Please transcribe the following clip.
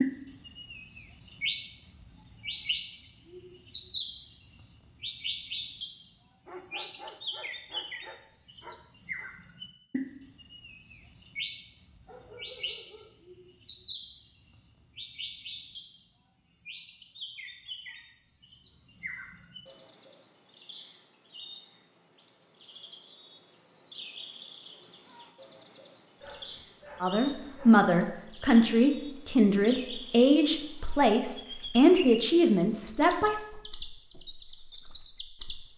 Father, mother, country, kindred, age, place, and the achievements step by